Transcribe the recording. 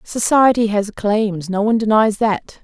Society has claims, no one denies that.